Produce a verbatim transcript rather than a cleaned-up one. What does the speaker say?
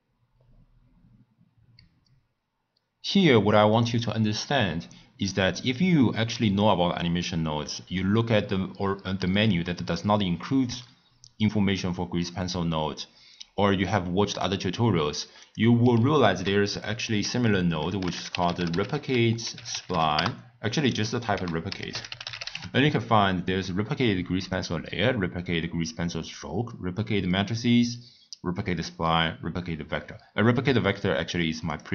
Here, what I want you to understand is that if you actually know about animation nodes, you look at the or uh, the menu that does not include information for Grease Pencil node, or you have watched other tutorials, you will realize there's actually a similar node which is called the replicate spline. Actually, just the type of replicate. And you can find there's replicate Grease Pencil layer, replicate Grease Pencil stroke, replicate matrices, replicate spline, replicate vector. A replicate vector actually is my